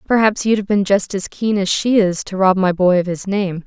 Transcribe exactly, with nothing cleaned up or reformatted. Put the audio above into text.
Perhaps you'd have been just as keen as she is to rob my boy of his name.